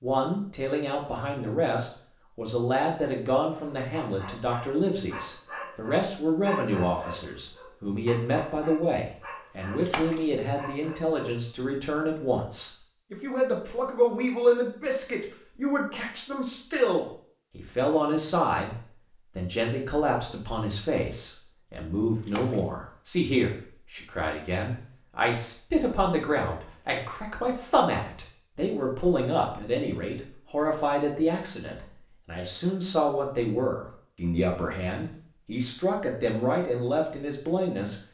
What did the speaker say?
One, tailing out behind the rest, was a lad that had gone from the hamlet to Dr. Livesey's; the rest were revenue officers, whom he had met by the way, and with whom he had had the intelligence to return at once. "If you had the pluck of a weevil in a biscuit, you would catch them still." He fell on his side, then gently collapsed upon his face, and moved no more. "See here," she cried again, "I spit upon the ground and crack my thumb at it." They were pulling up, at any rate, horrified at the accident, and I soon saw what they were. In the upper hand, he struck at them right and left in his blindness.